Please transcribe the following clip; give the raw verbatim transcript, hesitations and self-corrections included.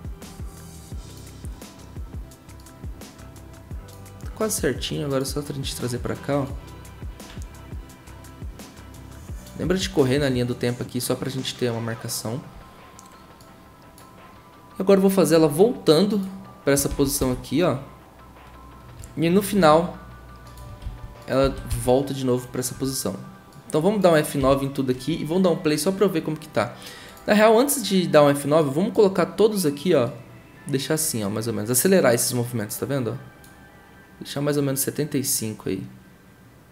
Tá quase certinho, agora é só a gente trazer pra cá, ó. Lembra de correr na linha do tempo aqui, só pra gente ter uma marcação. Agora eu vou fazer ela voltando para essa posição aqui, ó. E no final, ela volta de novo para essa posição. Então vamos dar um F nove em tudo aqui e vamos dar um play só para eu ver como que tá. Na real, antes de dar um F nove, vamos colocar todos aqui, ó. Deixar assim, ó, mais ou menos. Acelerar esses movimentos, tá vendo? Ó? Deixar mais ou menos setenta e cinco aí.